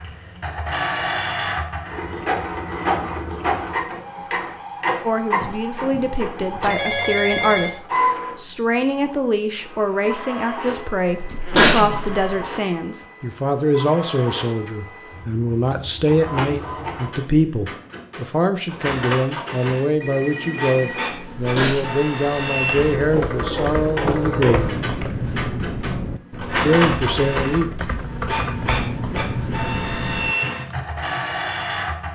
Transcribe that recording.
Before he was beautifully depicted by Assyrian artists, straining at the leash or racing after his prey across the desert sands. Your father is also a soldier and will not stay at night with the people. If harm should come to him on the way by which you go, then he will bring down my gray hairs with sorrow in the grave. Grain for Sarah Lee.